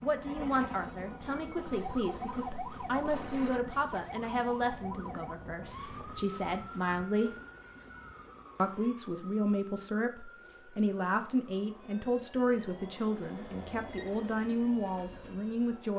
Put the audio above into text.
What do you want, Arthur? Tell me quickly, please, because I must soon go to Papa, and I have a lesson to look over first, she said, mildly. Buckwheats with real maple syrup, and he laughed and ate and told stories with the children and kept the old dining room walls ringing with joy